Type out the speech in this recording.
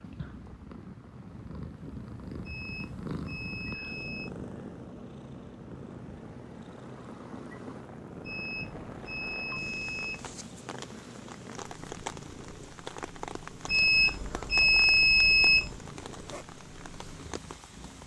(no speech)